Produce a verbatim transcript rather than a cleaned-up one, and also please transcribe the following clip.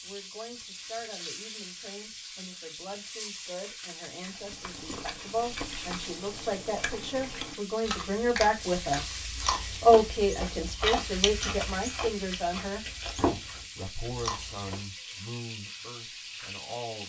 we're going to start on the evening train, and if her blood seems good and her ancestors respectable, and she looks like that picture, we're going to bring her back with us. Okay, I can scarcely wait to get my fingers on her. Rapport of sun, moon, earth, and all